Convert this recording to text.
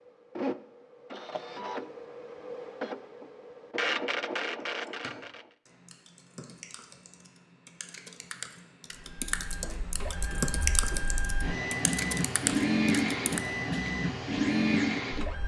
(no speech)